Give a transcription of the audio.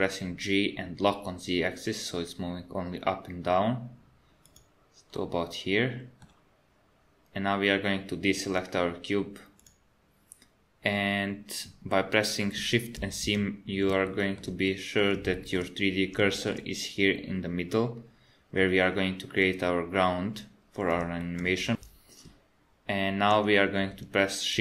pressing G and lock on Z axis, so it's moving only up and down to about here. And now we are going to deselect our cube, and by pressing Shift and C you are going to be sure that your 3D cursor is here in the middle, where we are going to create our ground for our animation. And now we are going to press Shift